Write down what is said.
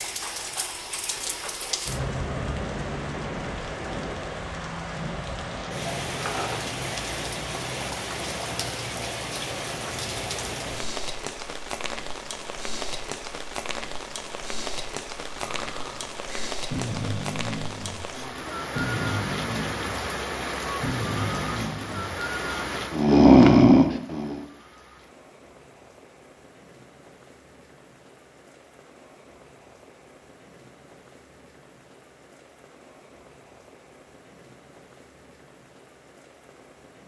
(no speech)